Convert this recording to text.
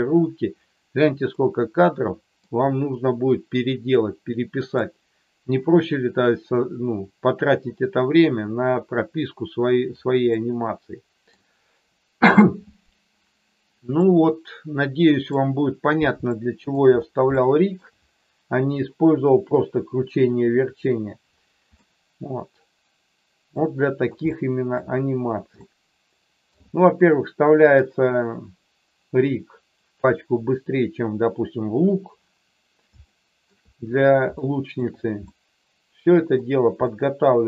руки. Гляньте, сколько кадров вам нужно будет переделать, переписать. Не проще ли потратить это время на прописку своей анимации? Ну вот, надеюсь, вам будет понятно, для чего я вставлял риг, а не использовал просто кручение-верчение. Вот для таких именно анимаций. Ну, во-первых, вставляется риг в пачку быстрее, чем, допустим, в лук для лучницы. Все это дело подготавливается